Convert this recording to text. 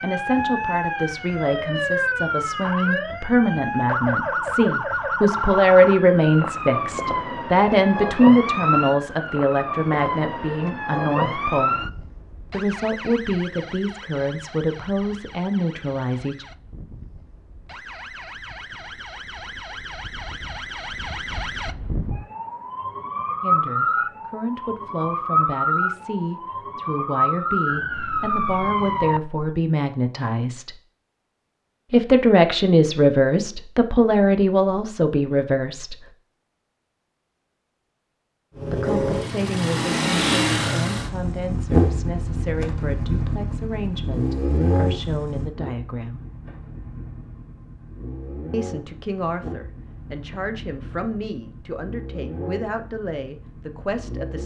An essential part of this relay consists of a swinging, permanent magnet, C, whose polarity remains fixed. That end between the terminals of the electromagnet being a north pole. The result would be that these currents would oppose and neutralize each other. Hinder. Current would flow from battery C through wire B, and the bar would therefore be magnetized. If the direction is reversed, the polarity will also be reversed. The compensating resistances and condensers necessary for a duplex arrangement are shown in the diagram. Hasten to King Arthur, and charge him from me to undertake without delay the quest of the